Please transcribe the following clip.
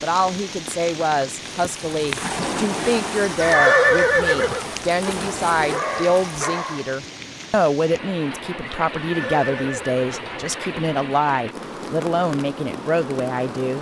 But all he could say was, huskily, "To think you're there with me, standing beside the old zinc eater." I know what it means keeping property together these days, just keeping it alive, let alone making it grow the way I do.